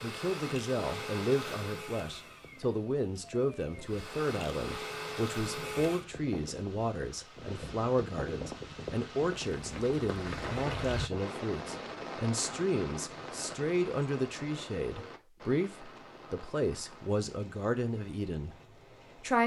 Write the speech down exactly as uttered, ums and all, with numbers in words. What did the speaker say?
They killed the gazelle and lived on her flesh, till the winds drove them to a third island, which was full of trees and waters, and flower gardens, and orchards laden with all fashion of fruits, and streams strayed under the tree shade. Brief, the place was a Garden of Eden.